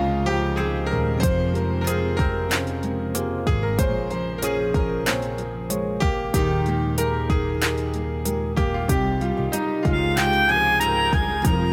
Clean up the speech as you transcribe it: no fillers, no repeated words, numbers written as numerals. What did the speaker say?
(no speech)